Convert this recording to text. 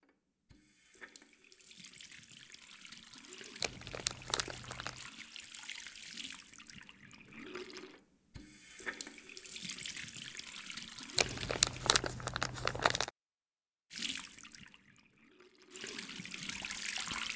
(no speech)